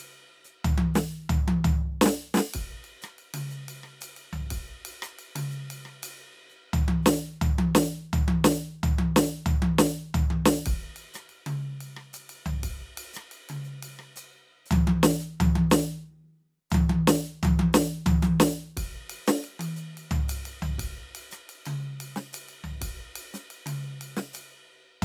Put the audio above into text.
(no speech)